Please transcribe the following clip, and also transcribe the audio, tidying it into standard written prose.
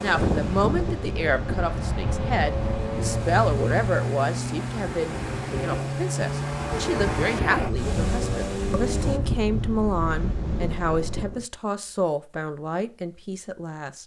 Now, from the moment that the Arab cut off the snake's head, the spell or whatever it was seemed to have been taken off the princess, and she lived very happily with her husband. Augustine came to Milan, and how his tempest-tossed soul found light and peace at last.